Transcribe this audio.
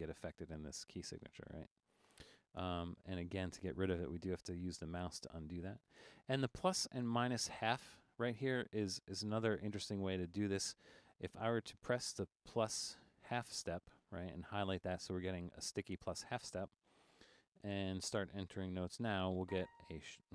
get affected in this key signature, right? And again, to get rid of it, we do have to use the mouse to undo that. And the plus and minus half right here is another interesting way to do this. If I were to press the plus half step, right, and highlight that so we're getting a sticky plus half step, and start entering notes now, we'll get a